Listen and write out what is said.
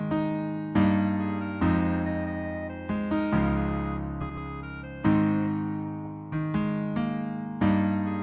(no speech)